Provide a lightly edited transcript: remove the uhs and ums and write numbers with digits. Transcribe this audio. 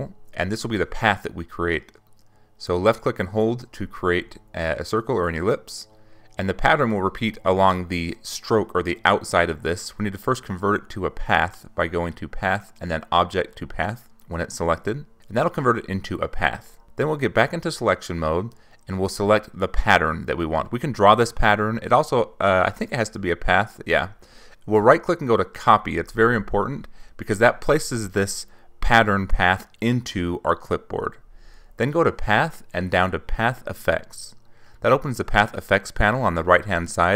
and this will be the path that we create. So left click and hold to create a circle or an ellipse, and the pattern will repeat along the stroke or the outside of this. We need to first convert it to a path by going to Path and then Object to Path when it's selected, and that'll convert it into a path. Then we'll get back into selection mode and we'll select the pattern that we want. We can draw this pattern. It also, I think it has to be a path, yeah. We'll right click and go to copy. It's very important because that places this pattern path into our clipboard. Then go to Path and down to Path Effects. That opens the Path Effects panel on the right hand side.